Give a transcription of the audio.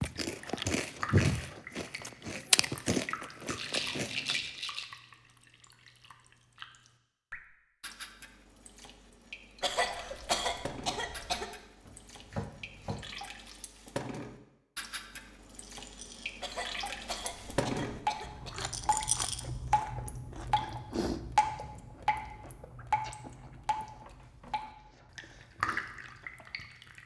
(no speech)